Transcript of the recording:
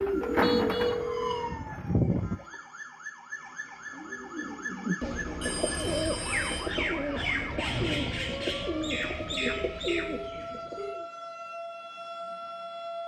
(no speech)